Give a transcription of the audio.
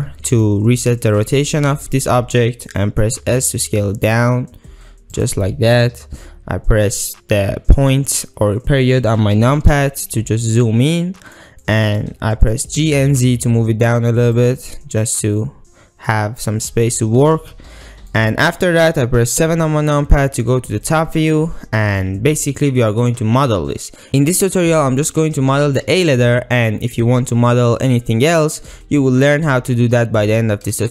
to reset the rotation of this object, and press S to scale it down, just like that. I press the point or period on my numpad to just zoom in, and I press G and Z to move it down a little bit just to have some space to work. And after that, I press 7 on my numpad to go to the top view, and basically we are going to model this. In this tutorial, I'm just going to model the A ladder, and if you want to model anything else, you will learn how to do that by the end of this tutorial.